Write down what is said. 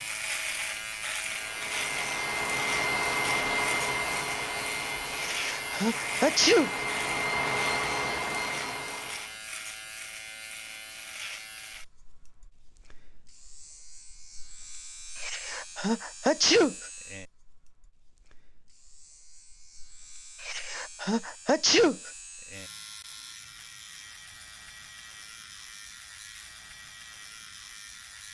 Achoo! Achoo! Achoo!